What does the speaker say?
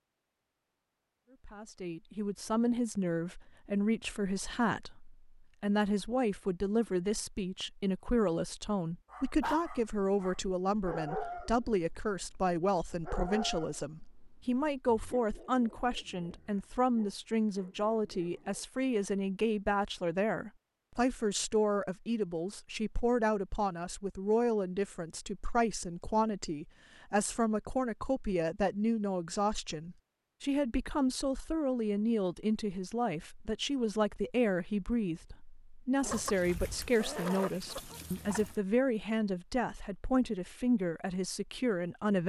Past 8, he would summon his nerve and reach for his hat, and that his wife would deliver this speech in a querulous tone. We could not give her over to a lumberman, doubly accursed by wealth and provincialism. He might go forth unquestioned and thrum the strings of jollity as free as any gay bachelor there. Pfeiffer's store of eatables she poured out upon us with royal indifference to price and quantity, as from a cornucopia that knew no exhaustion. She had become so thoroughly annealed into his life that she was like the air he breathed, necessary but scarcely noticed, as if the very hand of death had pointed a finger at his secure and uneventful